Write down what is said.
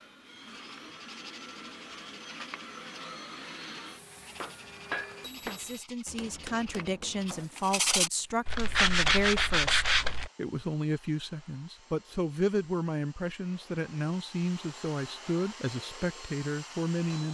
Inconsistencies, contradictions, and falsehoods struck her from the very first. It was only a few seconds, but so vivid were my impressions that it now seems as though I stood as a spectator for many minutes.